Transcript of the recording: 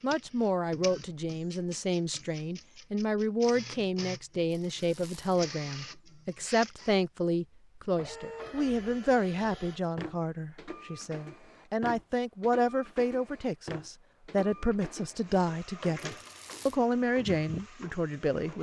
Much more I wrote to James in the same strain, and my reward came next day in the shape of a telegram. Accept, thankfully, Cloister. We have been very happy, John Carter, she said, and I think whatever fate overtakes us, that it permits us to die together. We'll call him Mary Jane, retorted Billy.